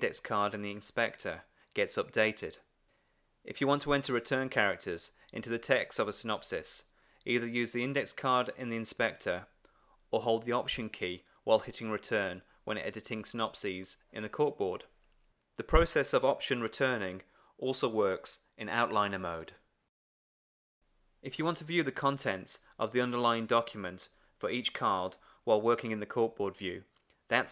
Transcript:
Dex card in the inspector gets updated. If you want to enter return characters into the text of a synopsis, either use the index card in the inspector or hold the option key while hitting return when editing synopses in the corkboard. The process of option returning also works in outliner mode. If you want to view the contents of the underlying document for each card while working in the corkboard view, that's